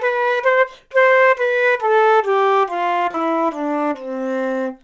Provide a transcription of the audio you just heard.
(no speech)